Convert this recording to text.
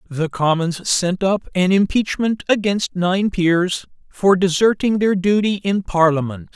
The Commons sent up an impeachment against 9 peers for deserting their duty in Parliament.